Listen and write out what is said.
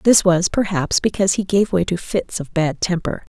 This was perhaps because he gave way to fits of bad temper.